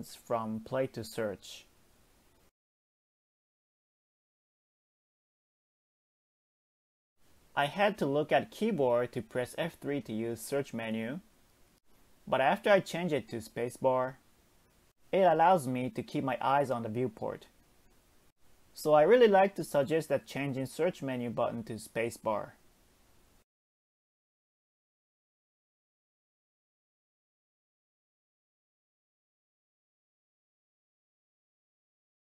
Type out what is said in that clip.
from play to search. I had to look at keyboard to press F3 to use search menu, but after I change it to spacebar, it allows me to keep my eyes on the viewport. So I really like to suggest that changing search menu button to spacebar.